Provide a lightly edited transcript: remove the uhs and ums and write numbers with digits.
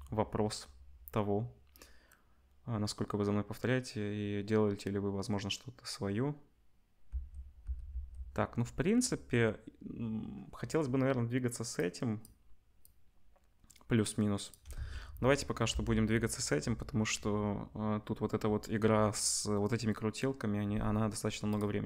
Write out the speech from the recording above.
вопрос того, насколько вы за мной повторяете и делаете ли вы, возможно, что-то свое. Так, ну в принципе, хотелось бы, наверное, двигаться с этим. Плюс-минус. Давайте пока что будем двигаться с этим, потому что тут вот эта вот игра с вот этими крутилками, она достаточно много времени